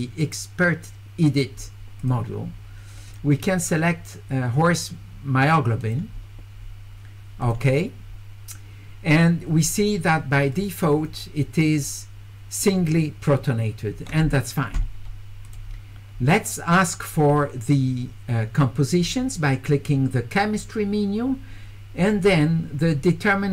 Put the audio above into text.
expert edit module, we can select horse myoglobin. Okay, and we see that by default it is singly protonated, and that's fine. Let's ask for the compositions by clicking the chemistry menu and then the determine